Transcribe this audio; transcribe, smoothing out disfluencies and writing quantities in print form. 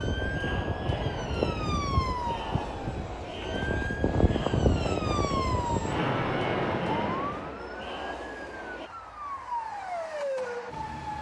(no speech)